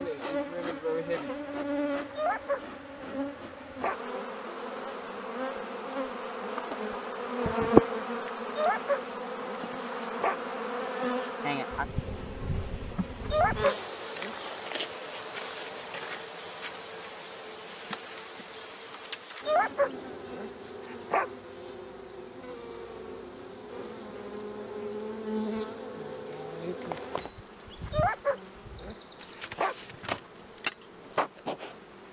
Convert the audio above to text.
It's very heavy. Hang it.